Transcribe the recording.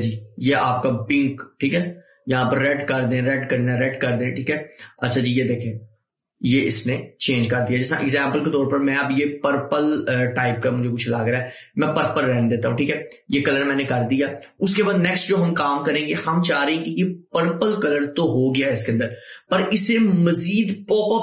जी, ये आपका पिंक, ठीक है, यहाँ पर रेड कर दें, रेड करना, रेड कर दें, ठीक है। अच्छा जी, ये देखें, ये इसने चेंज कर दिया। जैसा एग्जांपल के तौर पर मैं अब ये पर्पल टाइप का मुझे कुछ लग रहा है, मैं पर्पल रहने देता हूं, ठीक है, ये कलर मैंने कर दिया। उसके बाद नेक्स्ट जो हम काम करेंगे, हम चाह रहे हैं कि ये पर्पल कलर तो हो गया इसके अंदर, पर इसे मजीद पॉपअप